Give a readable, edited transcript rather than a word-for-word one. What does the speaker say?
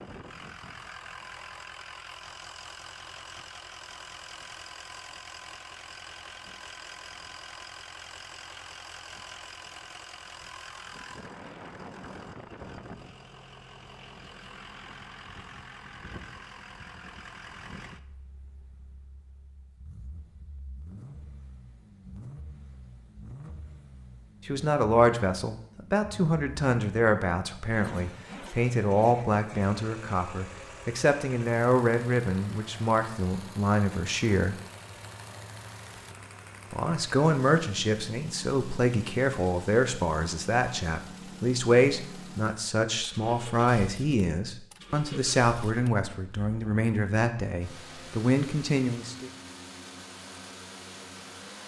She was not a large vessel, about 200 tons or thereabouts apparently, painted all black down to her copper, excepting a narrow red ribbon which marked the line of her sheer. Honest going merchant ships ain't so plaguey careful of their spars as that chap. Leastways, not such small fry as he is. On to the southward and westward during the remainder of that day, the wind continually